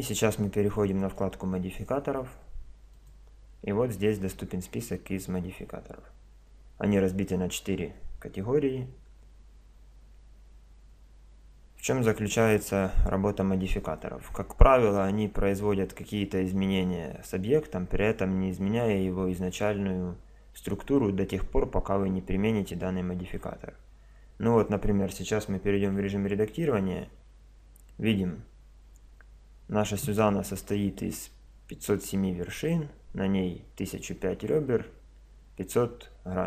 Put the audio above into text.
Сейчас мы переходим на вкладку модификаторов. И вот здесь доступен список из модификаторов. Они разбиты на 4 категории. В чем заключается работа модификаторов? Как правило, они производят какие-то изменения с объектом, при этом не изменяя его изначальную структуру до тех пор, пока вы не примените данный модификатор. Ну вот, например, сейчас мы перейдем в режим редактирования. Видим, наша Сюзанна состоит из 507 вершин, на ней 1005 ребер, 500 граней.